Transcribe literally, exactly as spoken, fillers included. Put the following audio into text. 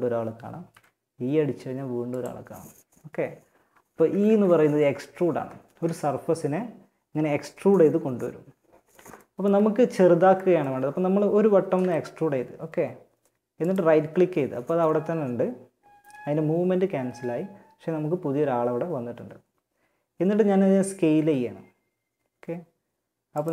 ഒരാളെ കാണാം, ഈ അടിച്ചു കഴിഞ്ഞാൽ വീണ്ടും ഒരാളെ കാണാം. ഓക്കെ, അപ്പോൾ ഈ എന്ന് പറയുന്നത് എക്സ്ട്രൂഡാണ്. ഒരു സർഫസിനെ ഇങ്ങനെ എക്സ്ട്രൂഡ് ചെയ്ത് കൊണ്ടുവരും. അപ്പോൾ നമുക്ക് ചെറുതാക്കുകയാണ് വേണ്ടത്. അപ്പോൾ നമ്മൾ ഒരു വട്ടം ഒന്ന് എക്സ്ട്രൂഡ് ചെയ്ത്, ഓക്കെ, എന്നിട്ട് റൈറ്റ് ക്ലിക്ക് ചെയ്ത്, അപ്പോൾ അത് അവിടെ തന്നെ ഉണ്ട്. അതിൻ്റെ മൂവ്മെൻറ്റ് ക്യാൻസലായി, പക്ഷേ നമുക്ക് പുതിയൊരാളവിടെ വന്നിട്ടുണ്ട്. എന്നിട്ട് ഞാനത് സ്കെയിൽ ചെയ്യണം. ഓക്കെ, അപ്പോൾ